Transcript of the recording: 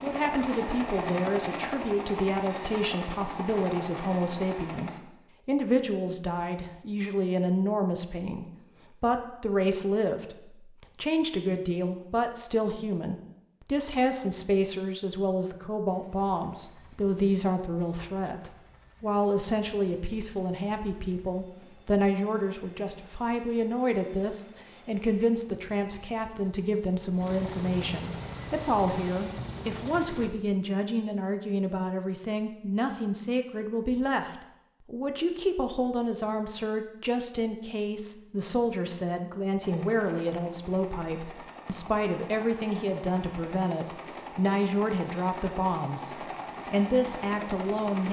What happened to the people there is a tribute to the adaptation possibilities of Homo sapiens. Individuals died, usually in enormous pain, but the race lived. Changed a good deal, but still human. DIS has some spacers as well as the cobalt bombs, though these aren't the real threat. While essentially a peaceful and happy people, the Nyjorders were justifiably annoyed at this and convinced the Tramp's captain to give them some more information. It's all here. If once we begin judging and arguing about everything, nothing sacred will be left. Would you keep a hold on his arm, sir, just in case? The soldier said, glancing warily at Ulf's blowpipe. In spite of everything he had done to prevent it, Nyjord had dropped the bombs, and this act alone